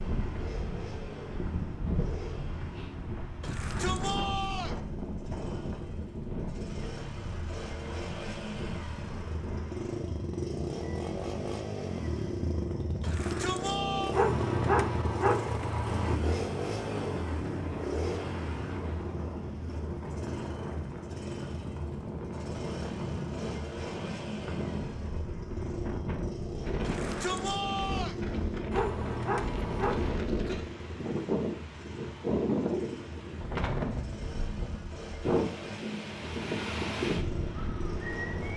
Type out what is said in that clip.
(no speech)